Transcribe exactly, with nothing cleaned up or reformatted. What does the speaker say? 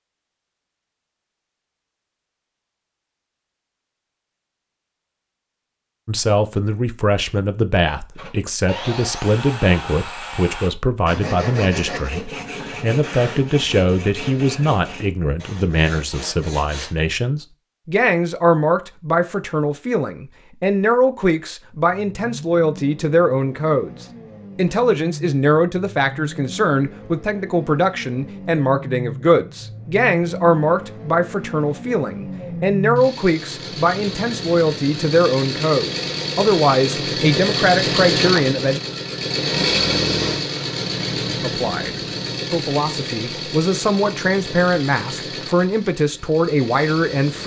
himself in the refreshment of the bath, accepted a splendid banquet, which was provided by the magistrate, and affected to show that he was not ignorant of the manners of civilized nations. Gangs are marked by fraternal feeling, and narrow cliques by intense loyalty to their own codes. Intelligence is narrowed to the factors concerned with technical production and marketing of goods. Gangs are marked by fraternal feeling, and narrow cliques by intense loyalty to their own codes. Otherwise, a democratic criterion of education applied. Philosophy was a somewhat transparent mask for an impetus toward a wider and